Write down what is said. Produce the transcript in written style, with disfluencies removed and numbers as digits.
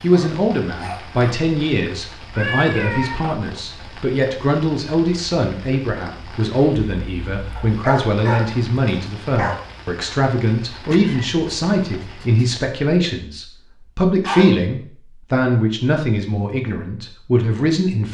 He was an older man by 10 years than either of his partners, but yet Grundle's eldest son, Abraham, was older than either when Crasweller lent his money to the firm, or extravagant or even short-sighted in his speculations. Public feeling, than which nothing is more ignorant, would have risen in